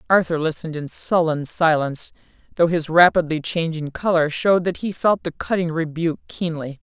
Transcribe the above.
Arthur listened in sullen silence, though his rapidly changing color showed that he felt the cutting rebuke keenly.